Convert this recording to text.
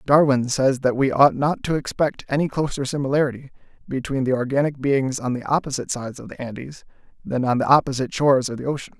Darwin says that we ought not to expect any closer similarity between the organic beings on the opposite sides of the Andes than on the opposite shores of the ocean.